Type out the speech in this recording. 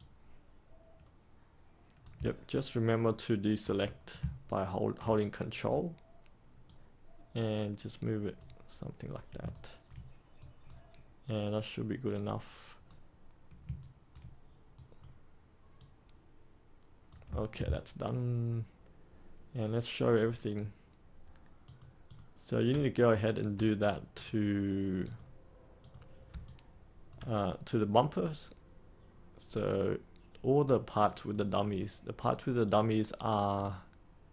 Yep, just remember to deselect by holding Control and just move it something like that, and that should be good enough. Okay, that's done, and let's show everything. So you need to go ahead and do that to the bumpers. So all the parts with the dummies, are